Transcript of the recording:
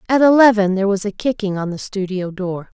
At 11, there was a kicking on the studio door.